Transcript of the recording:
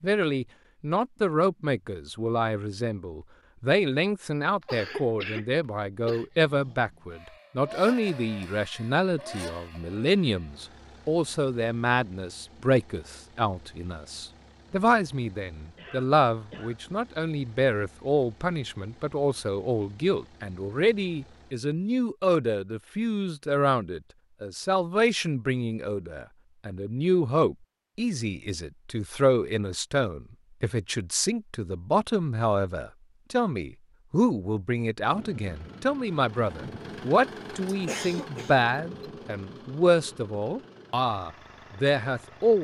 Verily, not the rope-makers will I resemble. They lengthen out their cord and thereby go ever backward. Not only the rationality of millenniums, also their madness breaketh out in us. Devise me then the love which not only beareth all punishment, but also all guilt, and already is a new odour diffused around it, a salvation-bringing odour, and a new hope. Easy is it to throw in a stone. If it should sink to the bottom, however, tell me, who will bring it out again? Tell me, my brother, what do we think bad and worst of all? Ah, there hath always